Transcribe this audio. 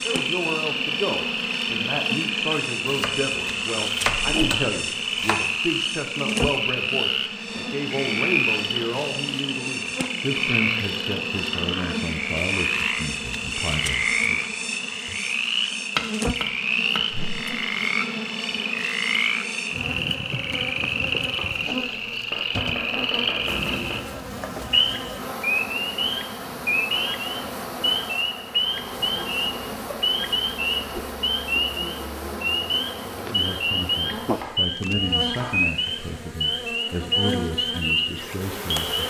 There was nowhere else to go. And that meet Sergeant Rose Devlin. Well, I can tell you, with a big chestnut, well-bred horse that gave old Rainbow here all he knew to lose. This prince had set his evidence on trial with suspension and private. By committing a second act of perfidy as odious and as disgraceful as the